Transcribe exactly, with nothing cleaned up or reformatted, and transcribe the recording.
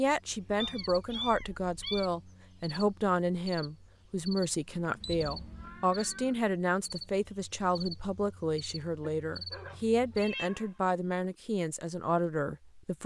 Yet she bent her broken heart to God's will and hoped on in Him, whose mercy cannot fail. Augustine had announced the faith of his childhood publicly, she heard later. He had been entered by the Manichaeans as an auditor, the